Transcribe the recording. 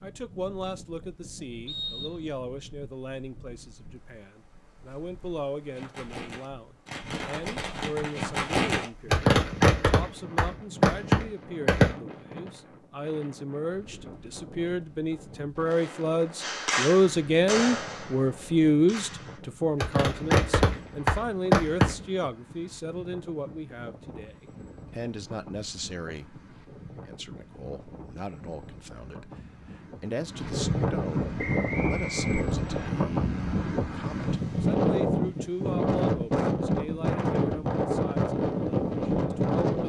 I took one last look at the sea, a little yellowish near the landing places of Japan, and I went below again to the main lounge. And, during the Siberian period, tops of mountains gradually appeared above the waves, islands emerged, disappeared beneath temporary floods, rose again, were fused to form continents, and finally the Earth's geography settled into what we have today. And is not necessary, answered Nicole, not at all confounded. And as to the stone, let us suppose it to be a comet. Suddenly, through two oblong openings, daylight appeared on both sides of the lounge.